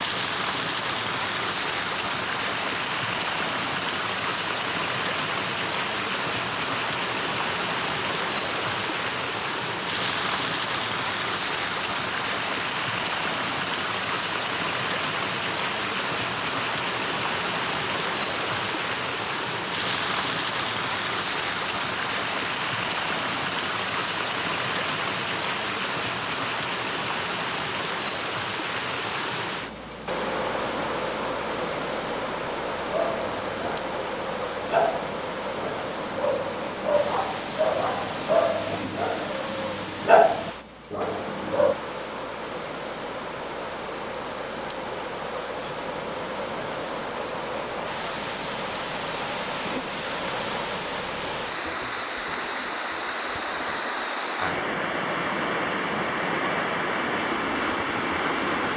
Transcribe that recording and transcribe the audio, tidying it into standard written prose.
(no speech)